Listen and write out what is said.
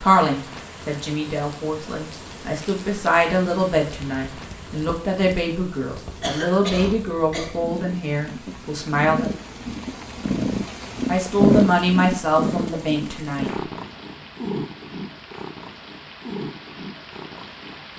"Carling," said Jimmie Dale hoarsely, "I stood beside a little bed tonight and looked at a baby girl, a little baby girl with golden hair, who smiled at me. I stole the money myself from the bank tonight."